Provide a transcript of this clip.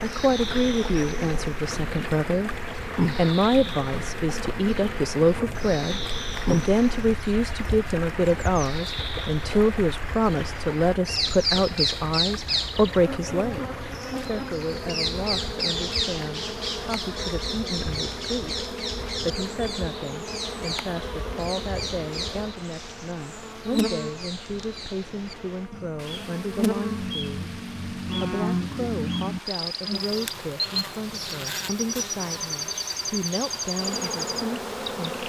I quite agree with you, answered the second brother, and my advice is to eat up this loaf of bread, and then to refuse to give him a bit of ours until he has promised to let us put out his eyes or break his leg. Becker was at a loss to understand how he could have eaten in his sleep, but he said nothing, and passed with Paul that day and the next night. One day, when she was pacing to and fro under the lime tree, a black crow hopped out of a rose bush in front of her, standing beside her. He knelt down at her feet and